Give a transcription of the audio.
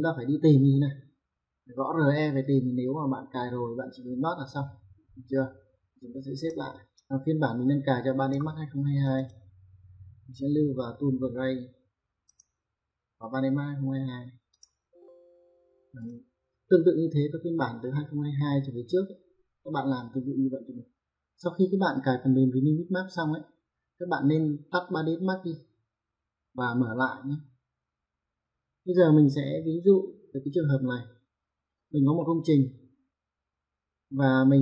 chúng ta phải đi tìm như này, gõ RE về tìm. Nếu mà bạn cài rồi bạn chỉ cần Mac là xong, được chưa? Chúng ta sẽ xếp lại. Phiên bản mình đang cài cho 3D Max 2022, mình sẽ lưu vào tool Vray và 3D Max 2022. Tương tự như thế các phiên bản từ 2022 trở về trước ấy, các bạn làm tương tự như vậy cho mình. Sau khi các bạn cài phần mềm Renew Bitmap xong ấy, các bạn nên tắt 3D Max đi và mở lại nhé. Bây giờ mình sẽ ví dụ về cái trường hợp này, mình có một công trình và mình